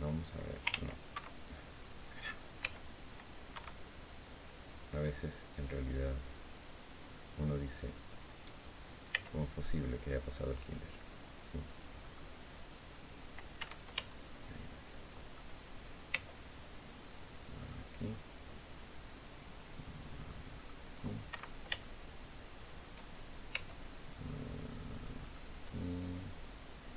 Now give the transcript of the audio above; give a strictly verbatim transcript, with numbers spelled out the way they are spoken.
Vamos a ver, no. A veces en realidad uno dice, ¿cómo es posible que haya pasado el kinder? ¿Sí? Aquí.